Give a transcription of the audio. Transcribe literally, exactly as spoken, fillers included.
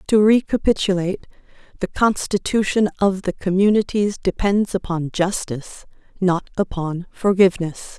To recapitulate, the constitution of the communities depends upon justice, not upon forgiveness.